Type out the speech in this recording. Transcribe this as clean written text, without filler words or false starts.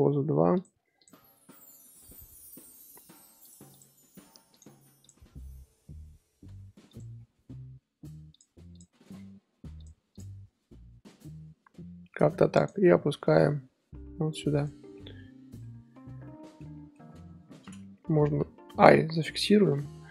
Позу 2. Как-то так. И опускаем вот сюда. Можно зафиксируем.